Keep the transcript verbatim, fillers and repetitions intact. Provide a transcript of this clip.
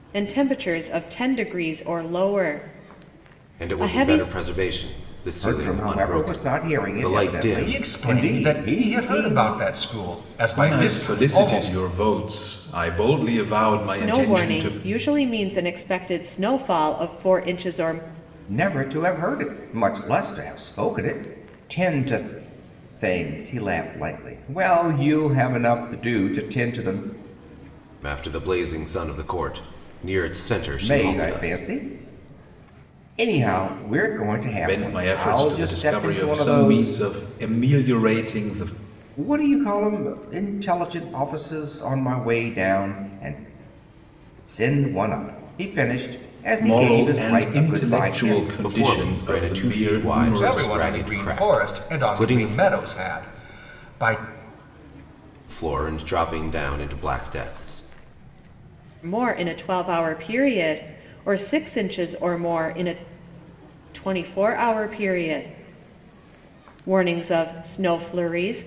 and temperatures of ten degrees or lower. And it was in better preservation. The ceiling unbroken. Was not hearing it. The light dim. He explained that he had heard about that school. As when I solicited your votes, I boldly avowed my intention to... Snow warning usually means an expected snowfall of four inches or... Never to have heard it, much less to have spoken it. Tend to things, he laughed lightly. Well, you have enough to do to tend to them. After the blazing sun of the court, near its center, she Made, I us. fancy. Anyhow, we're going to have Bend one. my efforts I'll to just the discovery of some means of ameliorating the... What do you call them? Intelligent offices on my way down, and send one up. He finished, as he Moral gave his wife a goodbye kiss. Before me ran a two feet wide, ragged crack, forest and splitting the meadows had by floor and dropping down into black depths. More in a twelve-hour period, or six inches or more in a twenty-four hour period. Warnings of snow flurries,